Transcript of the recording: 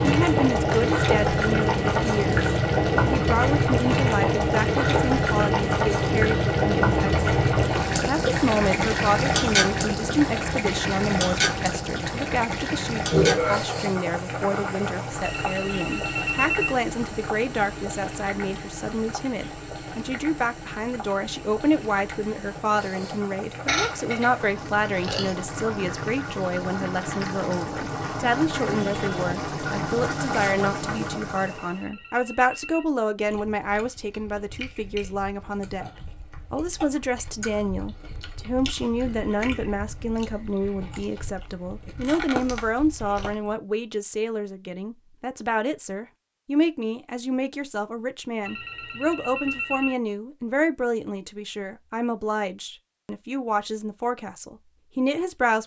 He had been as good as dead for nearly 50 years. He brought with him into life exactly the same qualities he had carried with him in childhood. At this moment her father came in from a distant expedition on the moors of Chester to look after the sheep and get pasturing there before the winter set fairly in. Half a glance into the grey darkness outside made her suddenly timid, and she drew back behind the door as she opened it wide to admit her father and Kinraid. Perhaps it was not very flattering to notice Sylvia's great joy when her lessons were over, sadly shortened as they were, by Philip's desire not to be too hard upon her. I was about to go below again when my eye was taken by the 2 figures lying upon the deck. All this was addressed to Daniel, to whom she knew that none but masculine company would be acceptable. "We know the name of our own sovereign and what wages sailors are getting. That's about it, sir. You make me, as you make yourself, a rich man. The world opens before me anew, and very brilliantly, to be sure. I am obliged. And a few watches in the forecastle." He knit his brows